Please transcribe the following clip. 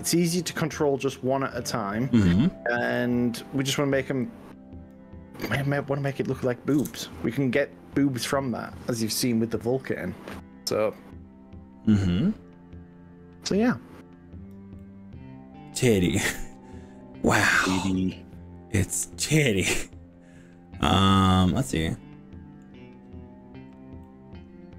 It's easy to control just one at a time, and we just want to make them. I want to make it look like boobs. We can get boobs from that, as you've seen with the Vulcan. So. So yeah. Titty. Wow. Titty. It's titty. Let's see.